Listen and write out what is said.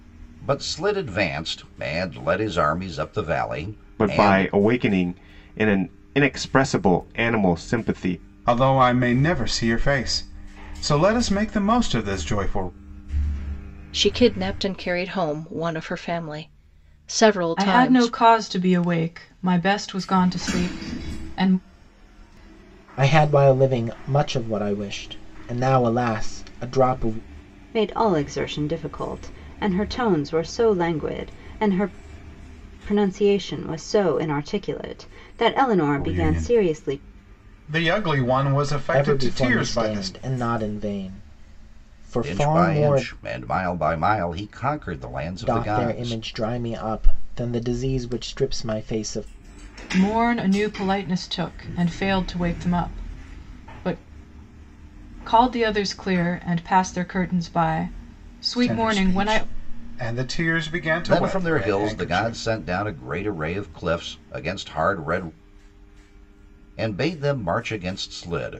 But Slid advanced and led his armies up the valley. But by awakening in an inexpressible animal sympathy. Although I may never see your face, so let us make the most of this joyful. She kidnapped and carried home one of her family. Several times. I had no cause to be awake. My best was gone to sleep, and I had while living much of what I wished, and now, alas, a drop of made all exertion difficult, and her tones were so languid, and her pronunciation was so inarticulate, that Eleanor began seriously. The ugly one was affected to tears by this, and not in vain. For inch by inch and mile by mile he conquered the lands of the gods. Doth their image dry me up than the disease which strips my face of morn a new politeness took, and failed to wake them up, but called the others clear, and passed their curtains by. Sweet morning, when I... And the tears began to wet. Then from their hills the gods sent down a great array of cliffs against hard red, and bade them march against Slid.